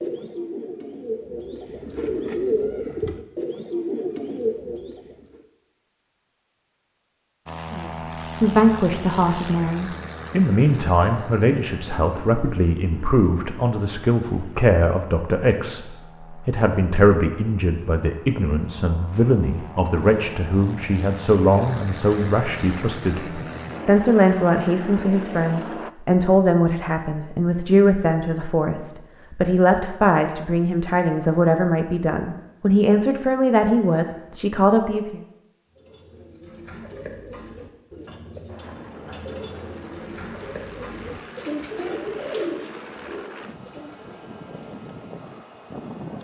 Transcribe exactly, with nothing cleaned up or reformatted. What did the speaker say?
He vanquished the heart of Mary. In the meantime, her ladyship's health rapidly improved under the skillful care of Doctor X. It had been terribly injured by the ignorance and villainy of the wretch to whom she had so long and so rashly trusted. Then Sir Launcelot hastened to his friends, and told them what had happened, and withdrew with them to the forest. But he left spies to bring him tidings of whatever might be done. When he answered firmly that he was, she called up the appearance.